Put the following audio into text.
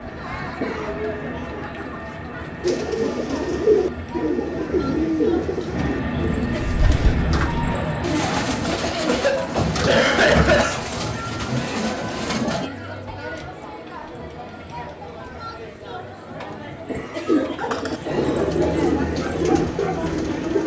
(no speech)